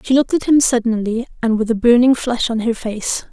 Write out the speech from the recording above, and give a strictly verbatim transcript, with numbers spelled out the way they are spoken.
He looked at him suddenly, and with a burning flush on her face.